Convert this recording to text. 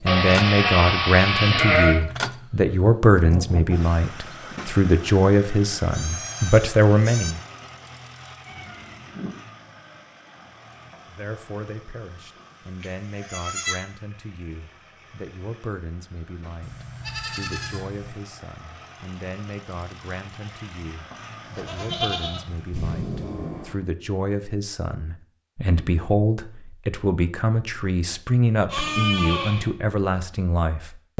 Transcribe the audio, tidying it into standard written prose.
And then may God grant unto you that your burdens may be light, through the joy of his Son. But there were many. Therefore they perished. And then may God grant unto you that your burdens may be light, through the joy of his Son. And then may God grant unto you that your burdens may be light, through the joy of his Son. And behold, it will become a tree springing up in you unto everlasting life.